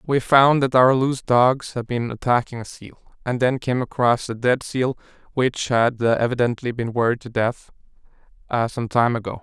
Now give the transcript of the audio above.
We found that our loose dogs had been attacking a seal, and then came across a dead seal which had evidently been worried to death some time ago.